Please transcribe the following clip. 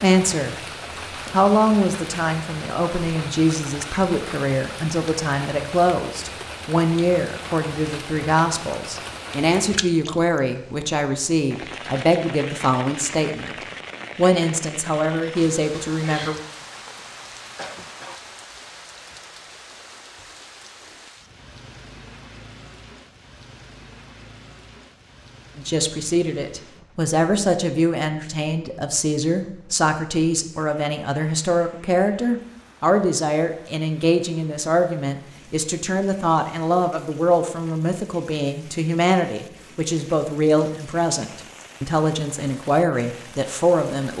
Answer. How long was the time from the opening of Jesus' public career until the time that it closed? 1 year, according to the 3 Gospels. In answer to your query, which I received, I beg to give the following statement. One instance, however, he is able to remember. Just preceded it. Was ever such a view entertained of Caesar, Socrates, or of any other historical character? Our desire in engaging in this argument is to turn the thought and love of the world from a mythical being to humanity, which is both real and present. Intelligence and inquiry, that 4 of them at